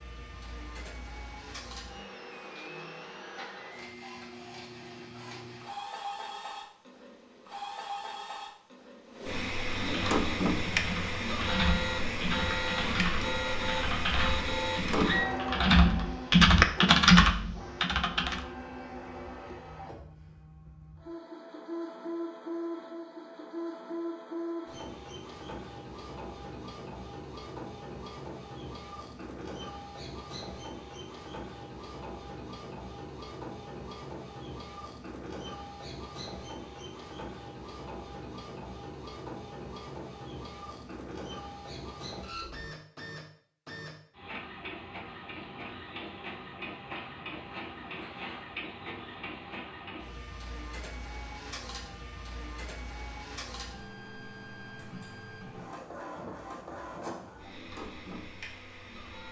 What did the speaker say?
(no speech)